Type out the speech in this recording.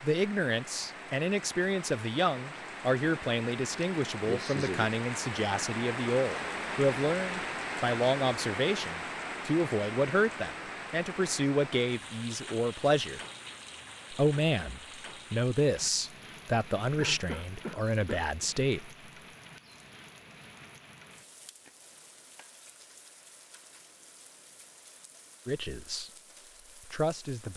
The ignorance and inexperience of the young are here plainly distinguishable from the cunning and sagacity of the old, who have learned, by long observation, to avoid what hurt them, and to pursue what gave ease or pleasure. O man, know this, that the unrestrained are in a bad state. Riches. Trust is the